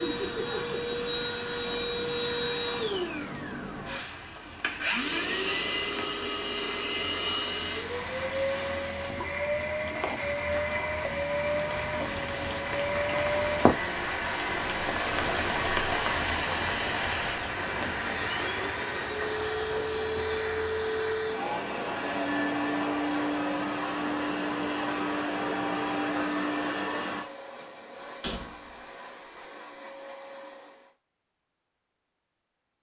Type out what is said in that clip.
(no speech)